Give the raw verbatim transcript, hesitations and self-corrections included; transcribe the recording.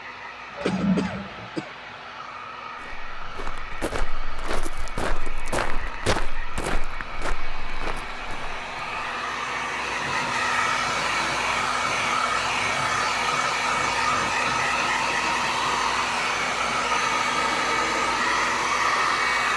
(no speech)